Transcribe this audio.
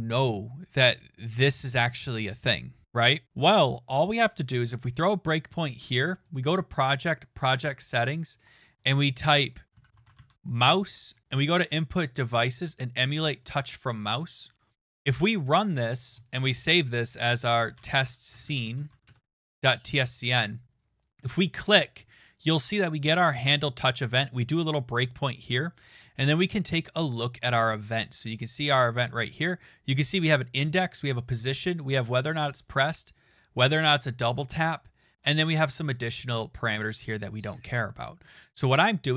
know that this is actually a thing, right? Well, all we have to do is if we throw a breakpoint here, we go to project settings, and we type mouse, and we go to input devices and emulate touch from mouse. If we run this and we save this as our test scene.tscn, if we click, you'll see that we get our handle touch event. We do a little breakpoint here, and then we can take a look at our event. So you can see our event right here. You can see we have an index, we have a position, we have whether or not it's pressed, whether or not it's a double tap, and then we have some additional parameters here that we don't care about. So what I'm doing